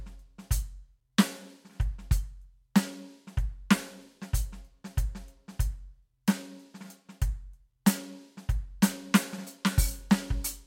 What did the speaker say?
(no speech)